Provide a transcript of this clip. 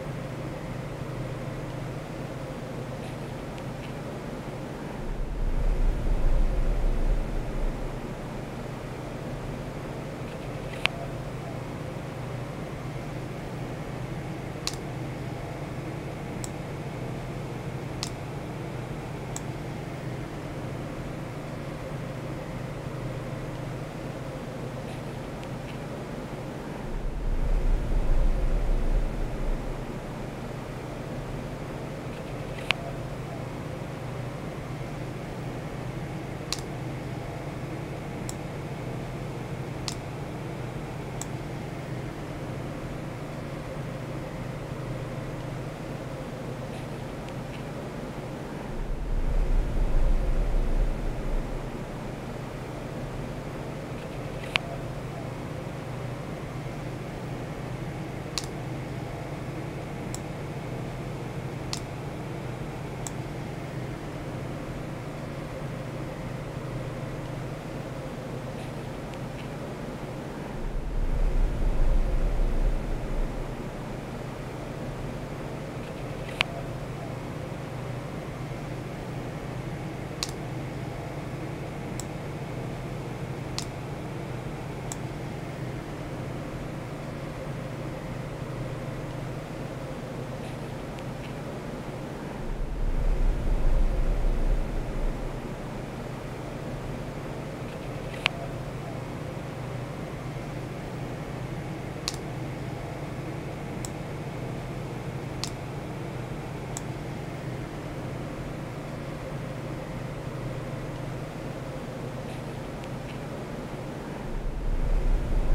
(no speech)